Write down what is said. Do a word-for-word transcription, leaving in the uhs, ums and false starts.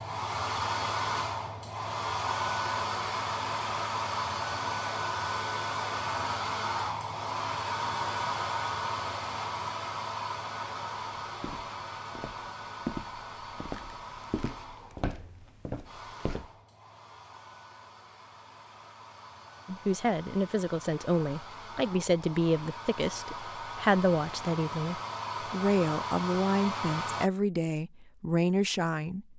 whose head, in a physical sense only, might be said to be of the thickest, had the watch that evening. Rail of the line fence every day, rain or shine,